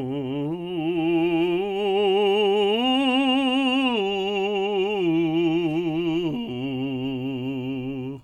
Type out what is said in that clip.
(no speech)